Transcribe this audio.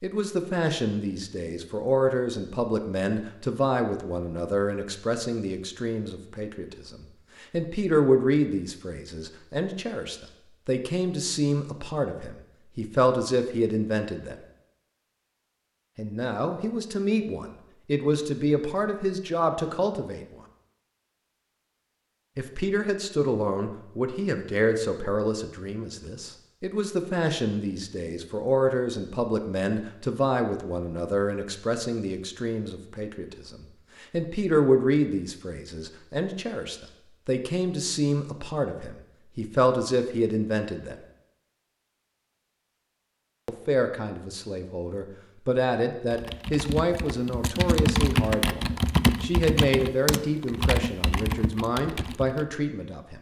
It was the fashion these days for orators and public men to vie with one another in expressing the extremes of patriotism, and Peter would read these phrases and cherish them. They came to seem a part of him. He felt as if he had invented them. And now he was to meet one. It was to be a part of his job to cultivate one. If Peter had stood alone, would he have dared so perilous a dream as this? It was the fashion these days for orators and public men to vie with one another in expressing the extremes of patriotism, and Peter would read these phrases and cherish them. They came to seem a part of him. He felt as if he had invented them. A fair kind of a slaveholder, but added that his wife was a notoriously hard one. She had made a very deep impression on Richard's mind by her treatment of him.